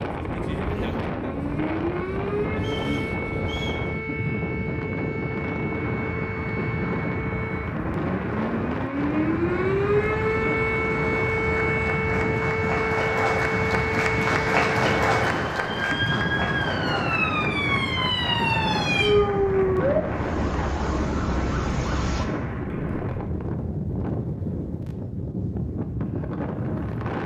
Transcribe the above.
(no speech)